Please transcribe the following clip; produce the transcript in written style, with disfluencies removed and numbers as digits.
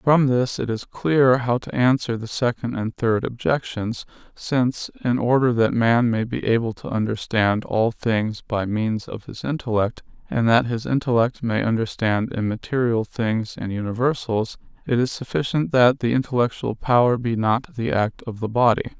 From this, it is clear how to answer the second and third objections, since, in order that man may be able to understand all things by means of his intellect, and that his intellect may understand immaterial things and universals, it is sufficient that the intellectual power be not the act of the body.